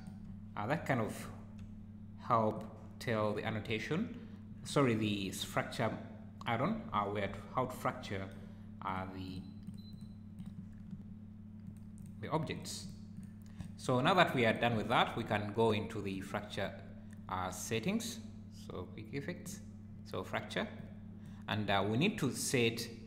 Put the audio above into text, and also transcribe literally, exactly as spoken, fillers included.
Uh, that kind of help tell the annotation, sorry, the fracture add-on, uh, where to, how to fracture uh, the the objects. So now that we are done with that, we can go into the fracture uh, settings. So quick effects, so fracture, and uh, we need to set